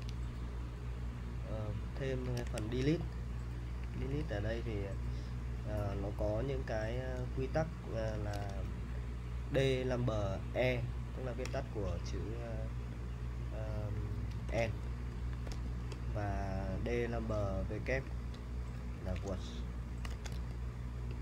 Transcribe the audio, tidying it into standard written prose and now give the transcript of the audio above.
thêm phần delete ở đây thì nó có những cái quy tắc là D number E, tức là viết tắt của chữ N, và D number W là words.